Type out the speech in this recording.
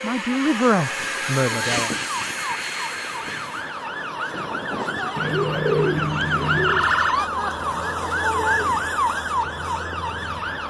My deliverer, murmured Alice.